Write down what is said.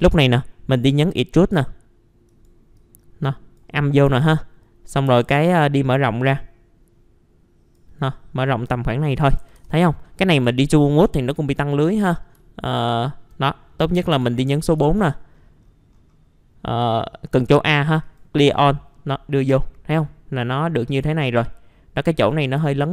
Lúc này nè, mình đi nhấn extrude nè. Nó, âm vô nè ha. Xong rồi cái đi mở rộng ra. Nó, mở rộng tầm khoảng này thôi. Thấy không? Cái này mình đi Turbo Mode thì nó cũng bị tăng lưới ha. Đó, tốt nhất là mình đi nhấn số 4 nè. Ctrl A ha, clear on, nó đưa vô, thấy không? Là nó được như thế này rồi. Đó, cái chỗ này nó hơi lấn